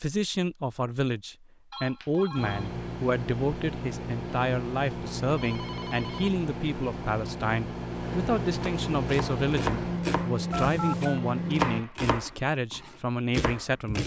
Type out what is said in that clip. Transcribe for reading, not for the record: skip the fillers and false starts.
physician of our village, an old man who had devoted his entire life to serving and healing the people of Palestine without distinction of race or religion, was driving home one evening in his carriage from a neighboring settlement.